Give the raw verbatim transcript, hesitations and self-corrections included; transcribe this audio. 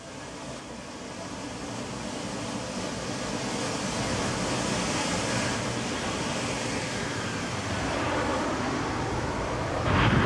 (no speech)